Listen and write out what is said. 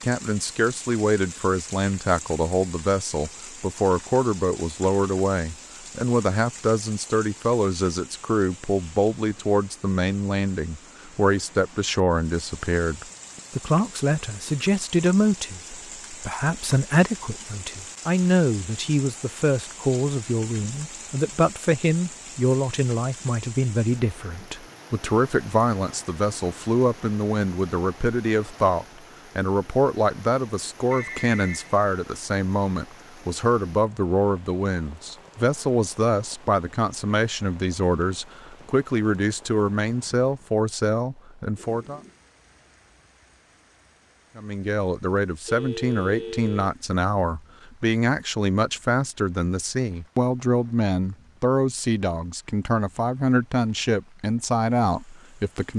Captain scarcely waited for his land tackle to hold the vessel before a quarter-boat was lowered away, and with a half-dozen sturdy fellows as its crew pulled boldly towards the main landing, where he stepped ashore and disappeared. The clerk's letter suggested a motive, perhaps an adequate motive. I know that he was the first cause of your ruin, and that but for him your lot in life might have been very different. With terrific violence the vessel flew up in the wind with the rapidity of thought, and a report like that of a score of cannons fired at the same moment was heard above the roar of the winds. The vessel was thus, by the consummation of these orders, quickly reduced to her mainsail, foresail, and foretop. Coming gale at the rate of 17 or 18 knots an hour, being actually much faster than the sea. Well-drilled men, thorough sea dogs, can turn a 500-ton ship inside out if the